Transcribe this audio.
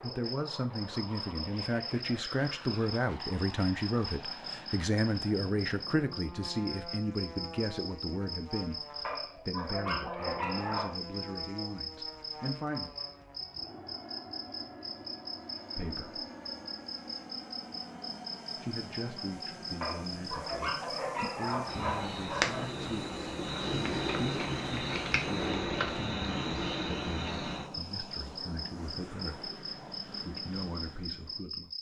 But there was something significant in the fact that she scratched the word out every time she wrote it, examined the erasure critically to see if anybody could guess at what the word had been, then buried it after years of obliterating lines. And finally, paper. She had just reached the romantic age. The age a mystery connected with her birth, which no other piece of good luck